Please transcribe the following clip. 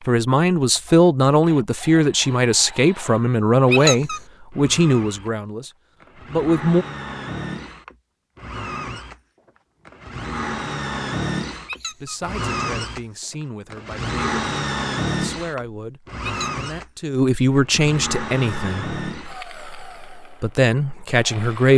for his mind was filled not only with the fear that she might escape from him and run away, which he knew was groundless, but with more... Besides the dread of being seen with her by the neighbors, I swear I would, and that too if you were changed to anything. But then, catching her grave